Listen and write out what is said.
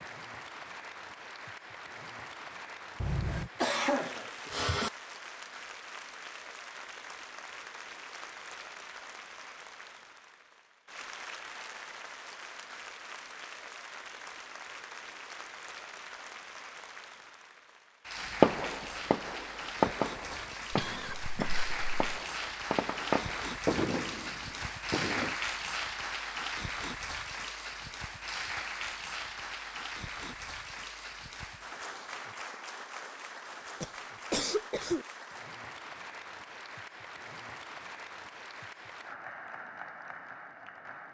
(no speech)